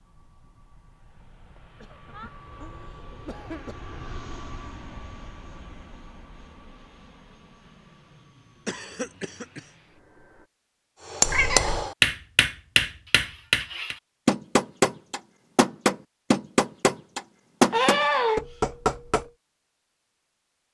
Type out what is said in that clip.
(no speech)